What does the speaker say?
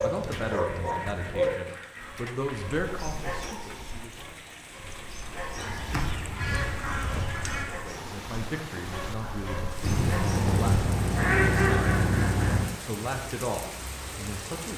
I got the better of him on that occasion, with those very confident speeches. My victory was not really complete. So laughed it off, and in such a